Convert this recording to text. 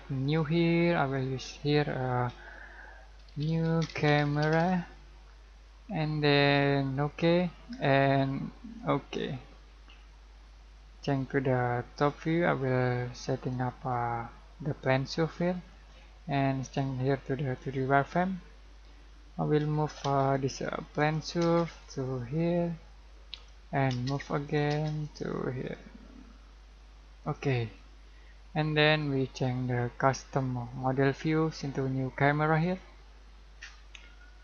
new here. I will use here a new camera, and then okay and okay. Change to the top view. I will setting up the plan show field, and change here to the 3D wireframe. I will move this plan surf to here and move again to here. Okay, and then we change the custom model views into new camera here.